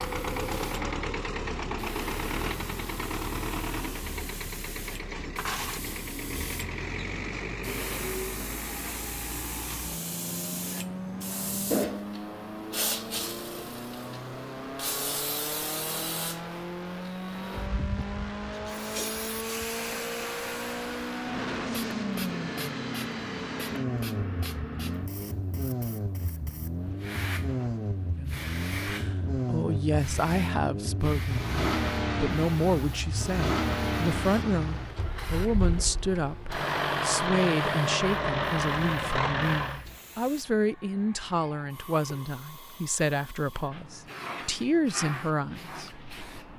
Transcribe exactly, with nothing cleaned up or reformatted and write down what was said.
Yes, I have spoken, but no more would she say. In the front row, a woman stood up, swayed and shaken as a leaf in the wind. I was very intolerant, wasn't I? He said after a pause, tears in her eyes.